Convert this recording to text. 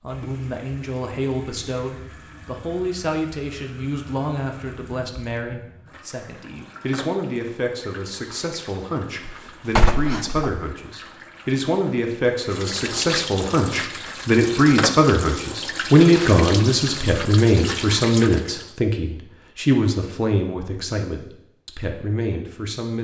on whom the angel hail bestowed, the holy salutation used long after to bless Mary, second Eve. It is one of the effects of a successful hunch that it breeds other hunches. It is one of the effects of a successful hunch that it breeds other hunches. When he had gone, Mrs. Pett remained for some minutes thinking. She was aflame with excitement.